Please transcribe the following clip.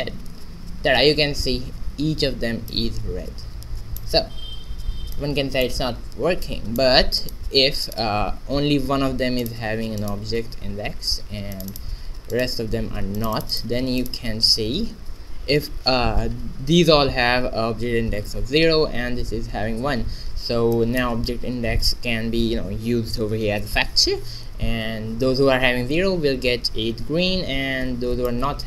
that you can see each of them is red. So one can say it's not working, but if only one of them is having an object index and rest of them are not, then you can see if these all have object index of 0 and this is having 1. So now object index can be used over here as a factor, and those who are having 0 will get 8 green, and those who are not